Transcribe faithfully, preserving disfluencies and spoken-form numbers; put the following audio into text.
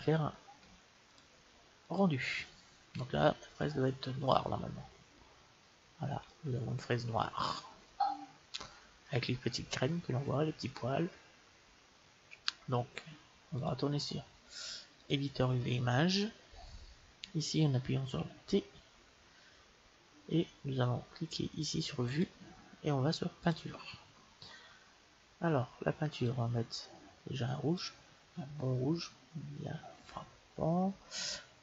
faire rendu. Donc là, la fraise doit être noire normalement. Voilà, nous avons une fraise noire. Avec les petites crèmes que l'on voit, les petits poils. Donc, on va retourner sur éditeur image. Ici, en appuyant sur le T. Et nous allons cliquer ici sur vue. Et on va sur peinture. Alors, la peinture, on va mettre déjà un rouge. Un bon rouge. Bien frappant.